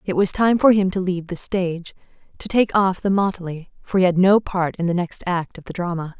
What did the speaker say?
It was time for him to leave the stage, to take off the motley, for he had no part in the next act of the drama.